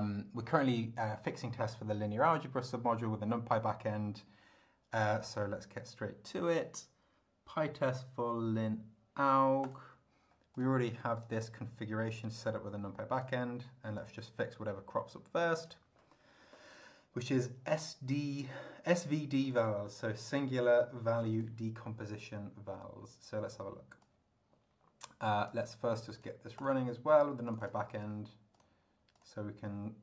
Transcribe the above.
We're currently fixing tests for the linear algebra submodule with the NumPy backend. So let's get straight to it. PyTest for linalg. We already have this configuration set up with the NumPy backend, and let's just fix whatever crops up first, which is SVD vals, so singular value decomposition vals. So let's have a look. Let's first just get this running as well with the NumPy backend, so we can